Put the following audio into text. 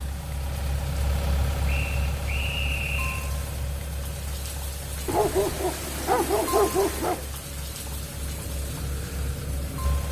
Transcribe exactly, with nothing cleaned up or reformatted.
(no speech)